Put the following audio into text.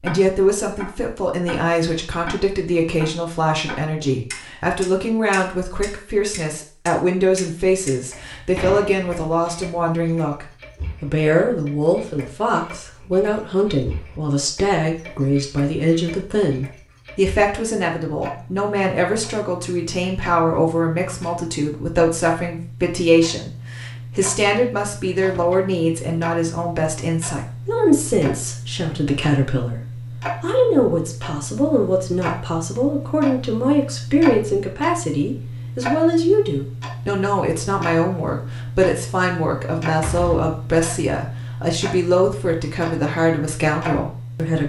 and yet there was something fitful in the eyes which contradicted the occasional flash of energy. After looking round with quick fierceness at windows and faces, they fell again with a lost and wandering look. The bear, the wolf, and the fox went out hunting, while the stag grazed by the edge of the fen. The effect was inevitable. No man ever struggled to retain power over a mixed multitude without suffering vitiation. His standard must be their lower needs and not his own best insight. "Nonsense!" shouted the caterpillar. "I know what's possible and what's not possible according to my experience and capacity, as well as you do." No, it's not my own work, but it's fine work of Maso of Brescia. I should be loath for it to cover the heart of a scoundrel." Had a